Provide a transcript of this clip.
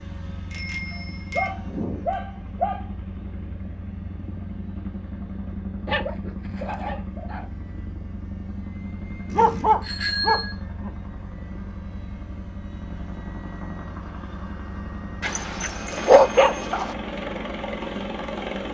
(no speech)